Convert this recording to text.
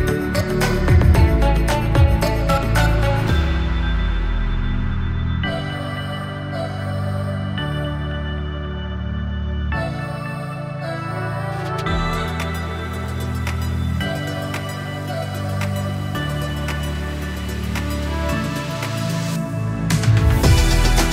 (no speech)